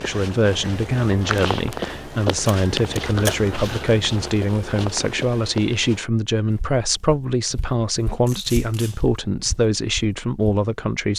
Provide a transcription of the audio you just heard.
Sexual inversion began in Germany, and the scientific and literary publications dealing with homosexuality issued from the German press probably surpass in quantity and importance those issued from all other countries.